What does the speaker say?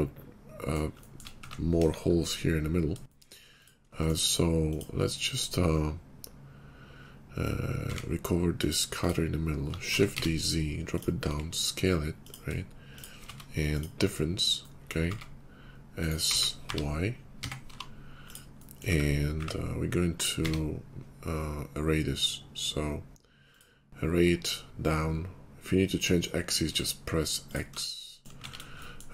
more holes here in the middle. So let's just recover this cutter in the middle, Shift DZ, drop it down, scale it, right? And difference, okay, SY. And we're going to array this. So array it down. If you need to change axis, just press X.